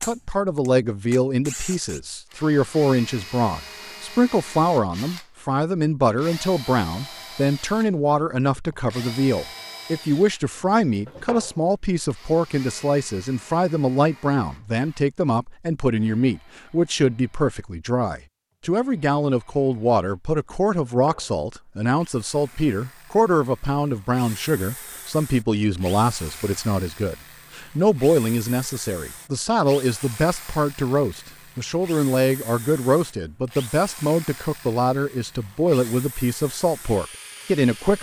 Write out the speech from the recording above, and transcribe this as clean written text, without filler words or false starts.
Cut part of a leg of veal into pieces, 3 or 4 inches broad. Sprinkle flour on them, fry them in butter until brown, then turn in water enough to cover the veal. If you wish to fry meat, cut a small piece of pork into slices and fry them a light brown, then take them up and put in your meat, which should be perfectly dry. To every gallon of cold water, put a quart of rock salt, an ounce of saltpeter, 1/4 pound of brown sugar. Some people use molasses, but it's not as good. No boiling is necessary. The saddle is the best part to roast. The shoulder and leg are good roasted, but the best mode to cook the latter is to boil it with a piece of salt pork. Get in a quick